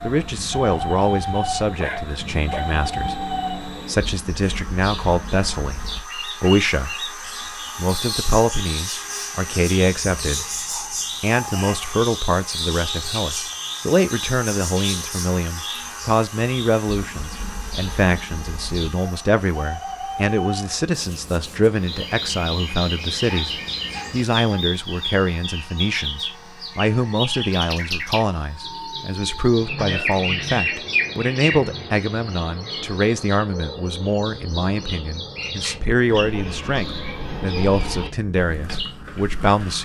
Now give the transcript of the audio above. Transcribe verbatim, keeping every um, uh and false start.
The richest soils were always most subject to this change of masters, such as the district now called Thessaly, Boeotia, most of the Peloponnese, Arcadia excepted, and the most fertile parts of the rest of Hellas. The late return of the Hellenes from Ilium caused many revolutions, and factions ensued almost everywhere, and it was the citizens thus driven into exile who founded the cities. These islanders were Carians and Phoenicians, by whom most of the islands were colonized, as was proved by the following fact. What enabled Agamemnon to raise the armament was more, in my opinion, his superiority in strength than the oaths of Tyndareus, which bound the